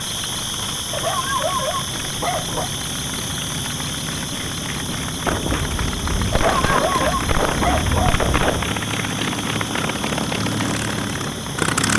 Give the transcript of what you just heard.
(no speech)